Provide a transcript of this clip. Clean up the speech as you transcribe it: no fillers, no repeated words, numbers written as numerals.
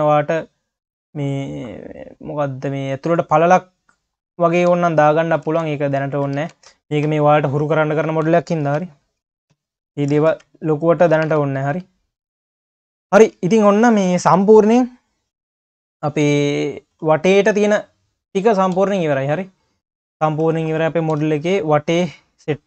වාට මේ මොකද්ද මේ ඇතුළට පළලක් වගේ ඕනනම් දාගන්න පුළුවන්. ඒක දැනට ඕනේ නැහැ. මේක මේ ඔයාලට හුරු කරන්න කරන මොඩල් එකක් ඉඳලා හරි. මේ දේවල් ලොකුවට දැනට ඕනේ නැහැ. හරි. හරි. ඉතින් ඔන්න මේ සම්පූර්ණයෙන් අපේ වටේට තියෙන ටික සම්පූර්ණයෙන් ඉවරයි. හරි. සම්පූර්ණයෙන් ඉවරයි අපේ මොඩල් එකේ වටේ සෙට්